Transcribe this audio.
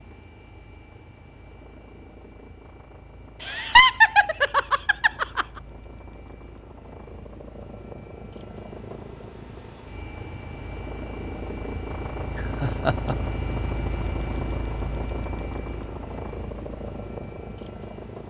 (no speech)